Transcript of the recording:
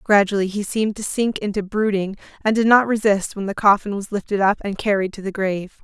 Gradually he seemed to sink into brooding, and did not resist when the coffin was lifted up and carried to the grave.